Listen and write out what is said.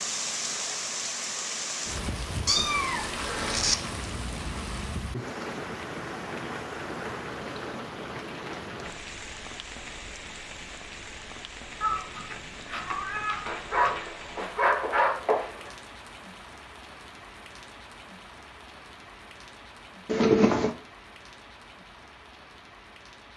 (no speech)